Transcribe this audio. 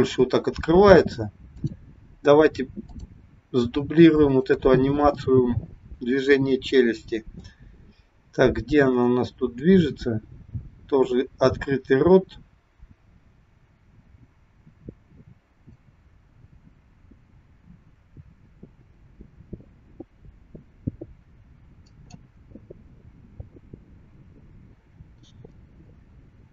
Все так открывается. Давайте сдублируем вот эту анимацию движения челюсти. Так, где она у нас тут движется? Тоже открытый рот.